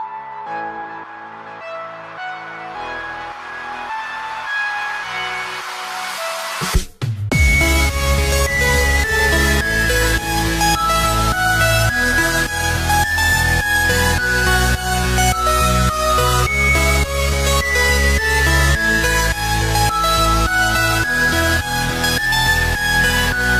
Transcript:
(no speech)